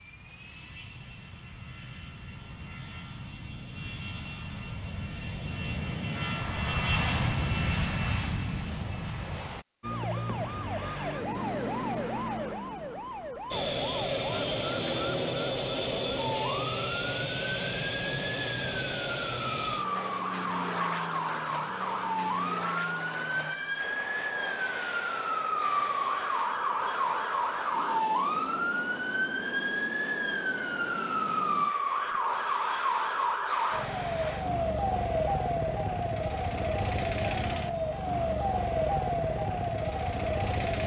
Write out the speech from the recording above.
(no speech)